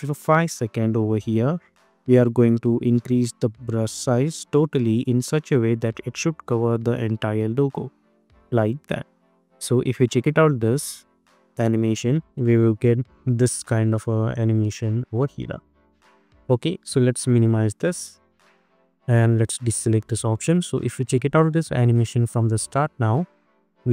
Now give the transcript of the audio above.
5 seconds over here, we are going to increase the brush size totally in such a way that it should cover the entire logo like that. So if you check it out, this animation, we will get this kind of animation over here. Okay, so let's minimize this and let's deselect this option. So if you check it out, this animation from the start now,